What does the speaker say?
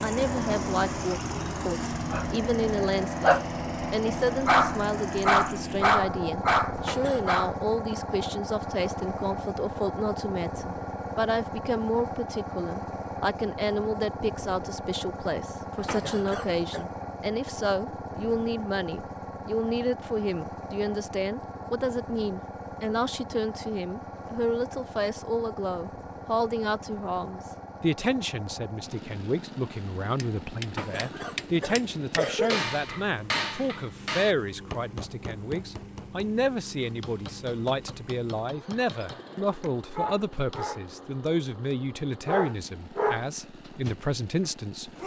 I never have liked waterfalls, even in a landscape. And he suddenly smiled again at the strange idea. Surely now all these questions of taste and comfort ought not to matter. But I've become more particular, like an animal that picks out a special place for such an occasion. And if so, you will need money. You will need it for him. Do you understand? What does it mean? And now she turned to him, her little face all aglow, holding out her arms. The attention, said Mr. Kenwigs, looking around with a plaintive air, the attention that I've shown to that man. Talk of fairies, cried Mr. Kenwigs. I never see anybody so light to be alive, never, ruffled for other purposes than those of mere utilitarianism, as, in the present instance,